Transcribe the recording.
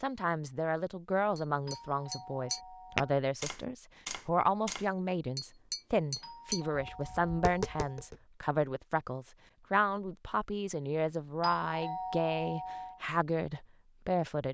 Sometimes there are little girls among the throngs of boys. Are they their sisters? Who are almost young maidens, thin, feverish, with sunburned hands, covered with freckles, crowned with poppies and ears of rye, gay, haggard, barefooted,